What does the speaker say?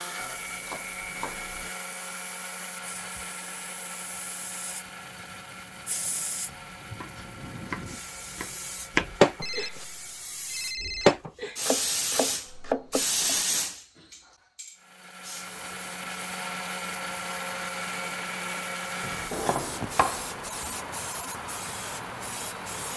(no speech)